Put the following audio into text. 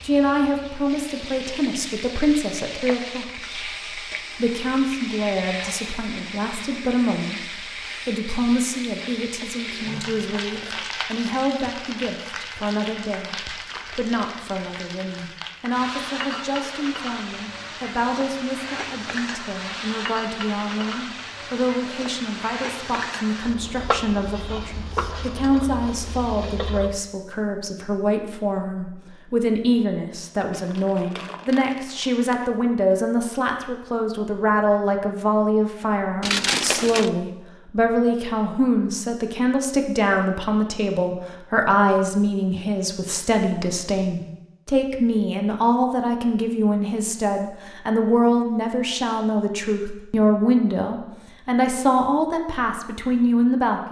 She and I have promised to play tennis with the princess at 3 o'clock. The Count's glare of disappointment lasted but a moment. The diplomacy of egotism came to his relief, and he held back the gift for another day, but not for another woman. An officer had just informed me that Baldo's mishap a detail in regard to the armory, or the location of vital spots in the construction of the fortress. The Count's eyes followed the graceful curves of her white forearm with an eagerness that was annoying. The next, she was at the windows, and the slats were closed with a rattle like a volley of firearms. Slowly, Beverly Calhoun set the candlestick down upon the table, her eyes meeting his with steady disdain. Take me and all that I can give you in his stead, and the world never shall know the truth. Your window, and I saw all that passed between you and the balcony.